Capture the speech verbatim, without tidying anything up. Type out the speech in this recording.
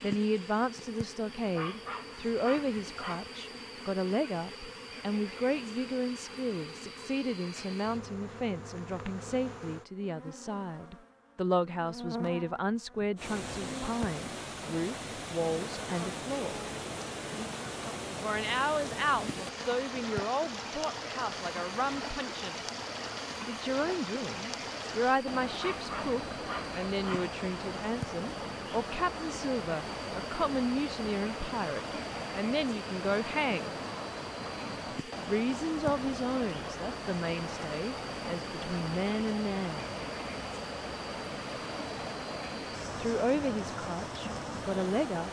Then he advanced to the stockade, threw over his crutch, got a leg up, and with great vigour and skill succeeded in surmounting the fence and dropping safely to the other side. The log house was made of unsquared trunks of pine, roof, walls, and a floor. For an hour's out, we'll stove in your old block house like a rum puncheon. It's your own doing. You're either my ship's cook, and then you were treated handsome, or Captain Silver, a common mutineer and pirate, and then you can go hang. Reasons of his own, that's the mainstay, as between man and man. Threw over his crutch, got a leg up,